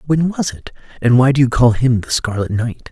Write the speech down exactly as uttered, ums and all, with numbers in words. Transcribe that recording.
When was it? And why do you call him the Scarlet Knight?